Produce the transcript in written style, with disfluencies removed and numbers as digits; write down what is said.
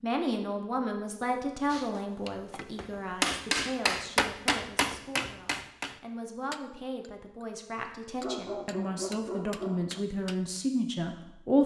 Many an old woman was led to tell the lame boy with the eager eyes the tales she had heard as a schoolgirl, and was well repaid by the boy's rapt attention. And myself the documents with her own signature, all